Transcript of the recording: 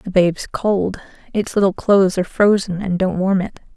The babe's cold. Its little clothes are frozen and don't warm it.